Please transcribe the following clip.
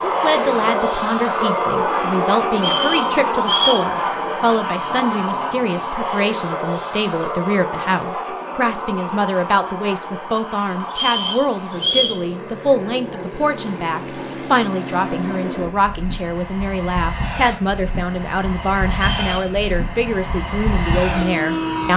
This led the lad to ponder deeply, the result being a hurried trip to the store, followed by sundry mysterious preparations in the stable at the rear of the house. Grasping his mother about the waist with both arms, Tad whirled her dizzily the full length of the porch and back, finally dropping her into a rocking chair with a merry laugh. Tad's mother found him out in the barn half an hour later, vigorously grooming the old mare.